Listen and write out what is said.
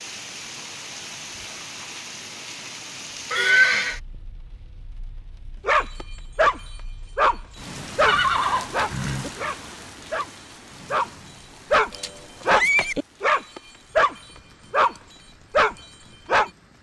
(no speech)